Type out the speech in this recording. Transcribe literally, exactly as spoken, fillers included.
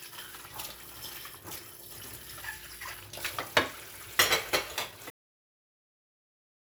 (no speech)